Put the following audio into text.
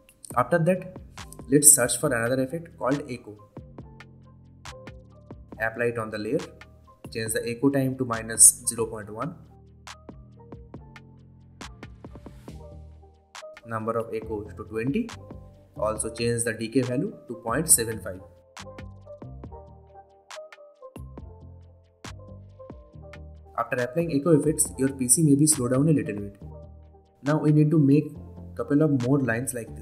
After that, let's search for another effect called echo. Apply it on the layer. Change the echo time to -0.1. Number of echoes to 20. Also change the decay value to 0.75. After applying echo effects, your PC may be slowed down a little bit. Now we need to make couple of more lines like this.